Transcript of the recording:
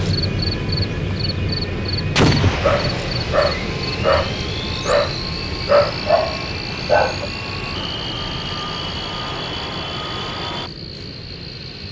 (no speech)